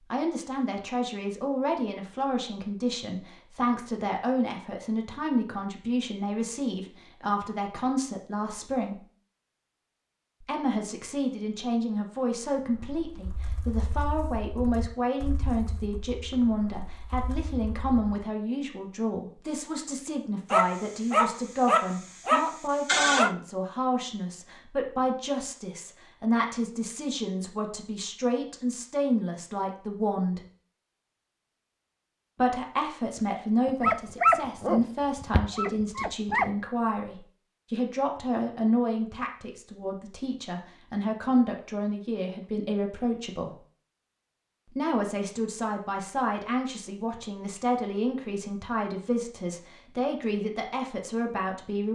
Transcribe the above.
I understand their treasury is already in a flourishing condition thanks to their own efforts and a timely contribution they received after their concert last spring. Emma had succeeded in changing her voice so completely that the faraway, almost wailing tones of the Egyptian wonder had little in common with her usual drawl. This was to signify that he was to govern, not by violence or harshness, but by justice, and that his decisions were to be straight and stainless like the wand. But her efforts met with no better success than the first time she had instituted inquiry. She had dropped her annoying tactics toward the teacher, and her conduct during the year had been irreproachable. Now, as they stood side by side, anxiously watching the steadily increasing tide of visitors, they agreed that their efforts were about to be